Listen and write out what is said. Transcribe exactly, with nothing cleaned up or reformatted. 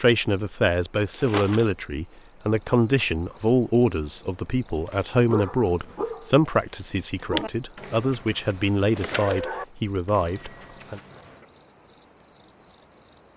administration of affairs both civil and military, and the condition of all orders of the people at home and abroad. Some practices he corrected, others which had been laid aside he revived,